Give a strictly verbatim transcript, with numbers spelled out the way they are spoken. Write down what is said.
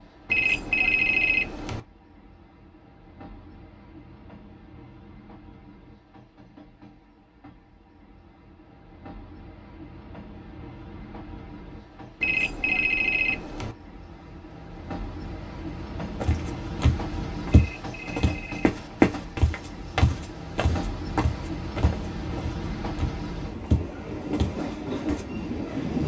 (no speech)